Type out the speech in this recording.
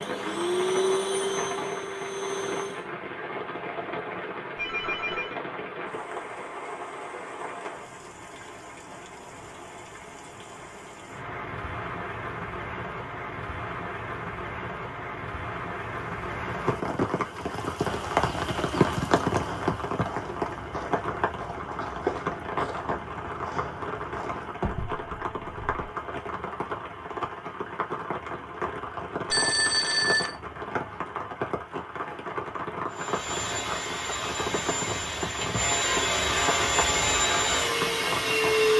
(no speech)